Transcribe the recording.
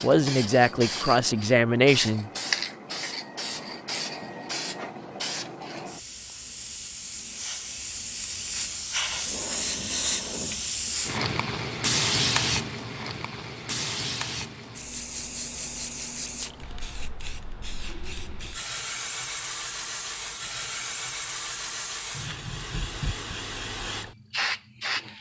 Wasn't exactly cross-examination.